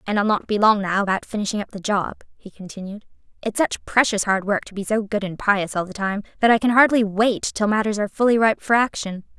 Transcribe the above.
And I'll not be long now about finishing up the job," he continued. "It's such precious hard work to be so good and pious all the time that I can hardly wait till matters are fully ripe for action.